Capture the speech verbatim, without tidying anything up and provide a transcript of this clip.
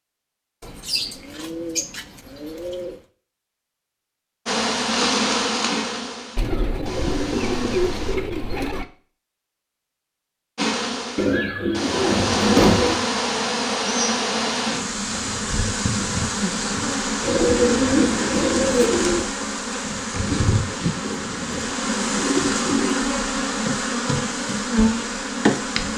(no speech)